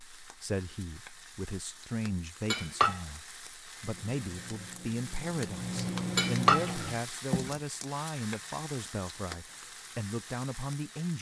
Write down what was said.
said he, with his strange vacant smile. "But maybe it will be in paradise, and there perhaps they will let us lie in the Father's belfry and look down upon the angels."